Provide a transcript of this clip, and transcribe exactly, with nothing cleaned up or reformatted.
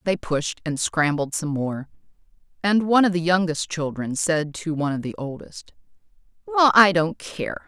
They pushed and scrambled some more, and one of the youngest children said to one of the oldest, "Well, I don't care.